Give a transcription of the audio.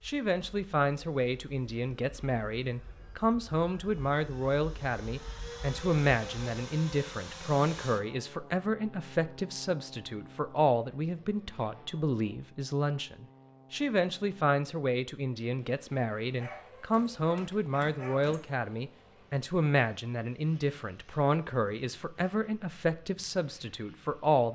She eventually finds her way to India and gets married, and comes home to admire the Royal Academy and to imagine that an indifferent prawn curry is forever an effective substitute for all that we have been taught to believe is luncheon. She eventually finds her way to India and gets married, and comes home to admire the Royal Academy and to imagine that an indifferent prawn curry is forever an effective substitute for all